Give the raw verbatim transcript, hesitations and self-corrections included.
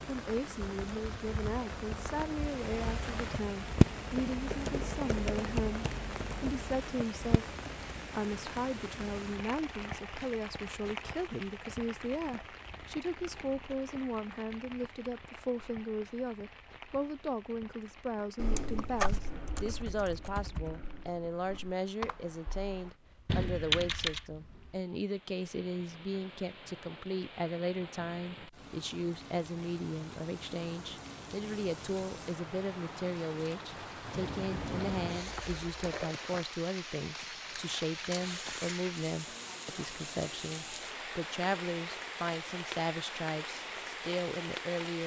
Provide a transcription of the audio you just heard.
From A C, who was driven out, went sadly away out of the town, leading his little son by the hand, and he said to himself, "I must hide the child in the mountains, or Pelias will surely kill him because he is the heir." She took his forepaws in one hand and lifted up the forefinger of the other, while the dog wrinkled his brows and looked embarrassed. This result is possible, and in large measure is attained under the weight system. In either case, it is being kept to complete at a later time its use as a medium of exchange. Literally, a tool is a bit of material which, taken in the hand, is used to apply force to other things, to shape them or move them. This conception. But travelers find some savage tribes still in the earlier